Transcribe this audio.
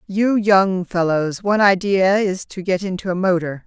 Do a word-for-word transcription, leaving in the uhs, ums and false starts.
You young fellows, one idea is to get into a motor.